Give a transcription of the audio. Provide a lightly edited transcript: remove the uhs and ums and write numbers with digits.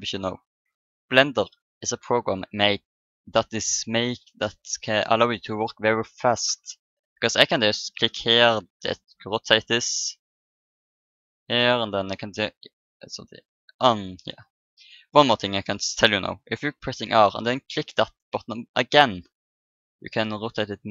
we should know. Blender is a program that can allow you to work very fast. Because I can just click here, that rotate this here, and then I can do something on. Yeah. One more thing I can tell you now. If you're pressing R and then click that button again, you can rotate it